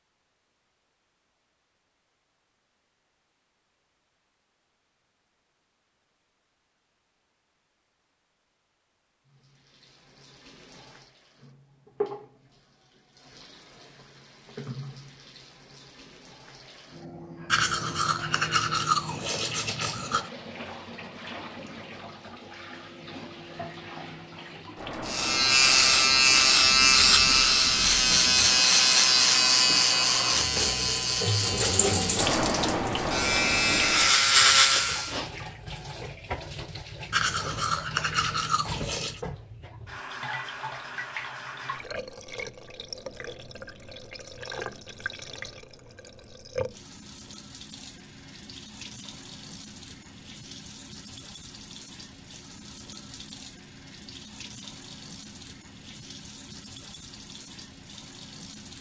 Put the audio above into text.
(no speech)